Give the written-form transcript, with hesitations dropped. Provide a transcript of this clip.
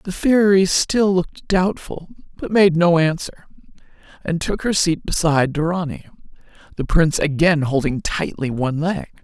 The fairy still looked doubtful, but made no answer, and took her seat beside Dorani, the prince again holding tightly one leg.